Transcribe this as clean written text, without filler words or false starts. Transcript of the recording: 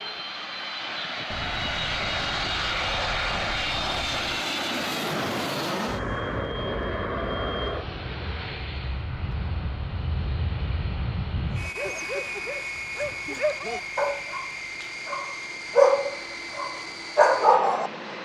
(no speech)